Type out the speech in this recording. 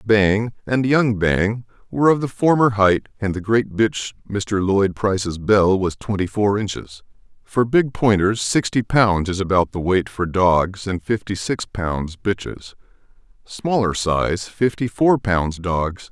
Bang and young Bang were of the former height, and the great bitch Mr. Lloyd Price's bell was 24 inches. For big pointers, 60 pounds is about the weight for dogs and 56 pounds bitches. Smaller size, 54 pounds dogs